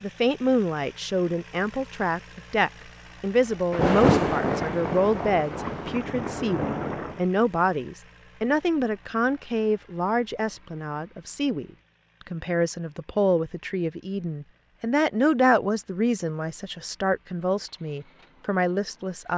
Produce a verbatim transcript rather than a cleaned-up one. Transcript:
The faint moonlight showed an ample tract of deck, invisible in most parts under rolled beds of putrid seaweed, and no bodies, and nothing but a concave large esplanade of seaweed. Comparison of the pole with the tree of Eden, and that no doubt was the reason why such a start convulsed me, for my listless